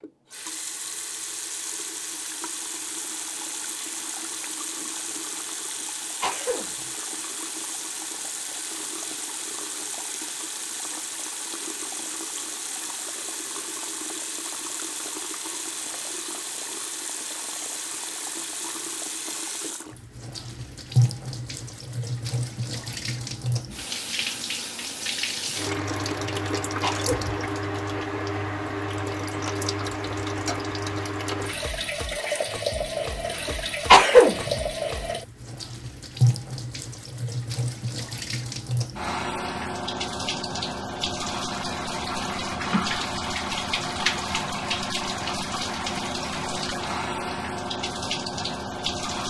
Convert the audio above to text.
(no speech)